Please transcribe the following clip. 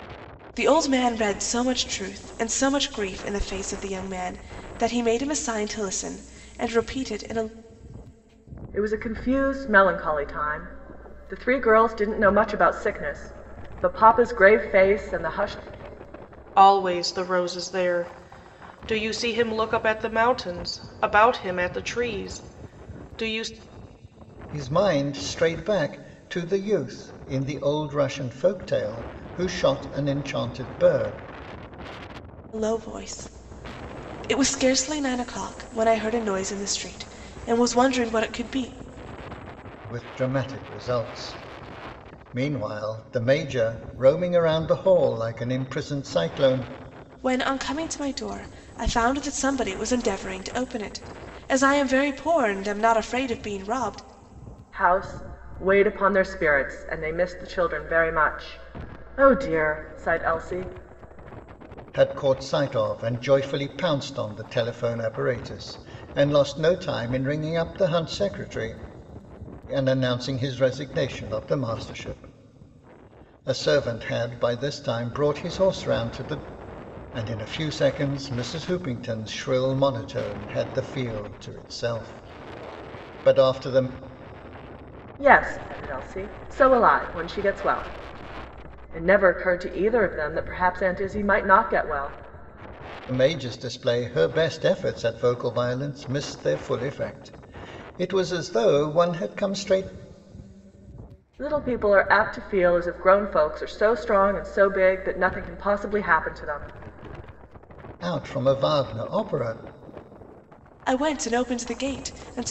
The old man read so much truth and so much grief in the face of the young man that he made him a sign to listen, and repeated in a... It was a confused, melancholy time. The three girls didn't know much about sickness, but Papa's grave face and the hushed... Always the rose is there. Do you see him look up at the mountains, about him at the trees? Do you... His mind strayed back to the youth in the old Russian folktale who shot an enchanted bird. A low voice. It was scarcely 9 o'clock when I heard a noise in the street, and was wondering what it could be. With dramatic results. Meanwhile, the Major, roaming around the hall like an imprisoned cyclone. When, on coming to my door, I found that somebody was endeavoring to open it. As I am very poor and am not afraid of being robbed. House weighed upon their spirits, and they missed the children very much. Oh dear, sighed Elsie. Had caught sight of and joyfully pounced on the telephone apparatus, and lost no time in ringing up the Hunt secretary and announcing his resignation of the mastership. A servant had by this time brought his horse round to the... and in a few seconds Mrs. Hoopington's shrill monotone had the field to itself. But after them... Yes, added Elsie, so will I, when she gets well. It never occurred to either of them that perhaps Aunt Izzie might not get well. The Major's display her best efforts at vocal violence missed their full effect. It was as though one had come straight... Little people are apt to feel as if grown folks are so strong and so big that nothing can possibly happen to them. Out from a Wagner opera. I went and opened the gate, and